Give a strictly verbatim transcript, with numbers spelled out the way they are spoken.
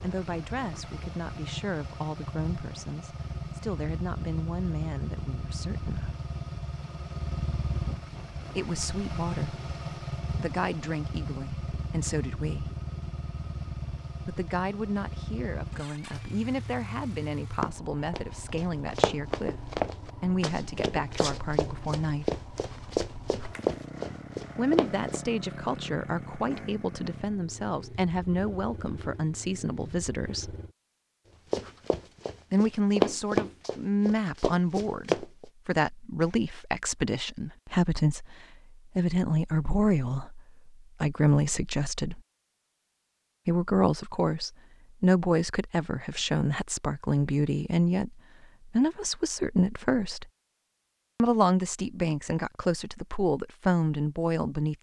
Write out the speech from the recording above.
and though by dress we could not be sure of all the grown persons, still there had not been one man that we were certain of. It was sweet water. The guide drank eagerly, and so did we. But the guide would not hear of going up, even if there had been any possible method of scaling that sheer cliff, and we had to get back to our party before night. Women of that stage of culture are quite able to defend themselves and have no welcome for unseasonable visitors. Then we can leave a sort of map on board for that relief expedition. Habitants evidently arboreal, I grimly suggested. They were girls, of course. No boys could ever have shown that sparkling beauty, and yet none of us was certain at first. We went along the steep banks and got closer to the pool that foamed and boiled beneath